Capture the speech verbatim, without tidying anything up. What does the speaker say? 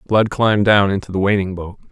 Blood climbed down into the waiting boat.